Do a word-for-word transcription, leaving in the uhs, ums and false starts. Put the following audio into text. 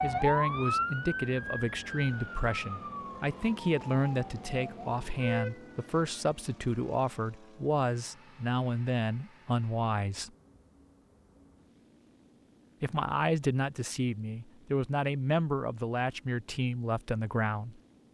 His bearing was indicative of extreme depression. I think he had learned that to take offhand the first substitute who offered was, now and then, unwise. If my eyes did not deceive me, there was not a member of the Latchmere team left on the ground.